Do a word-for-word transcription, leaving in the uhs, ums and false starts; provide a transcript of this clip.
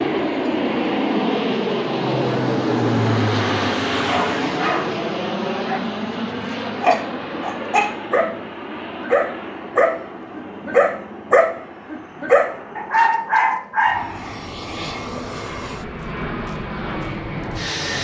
(no speech)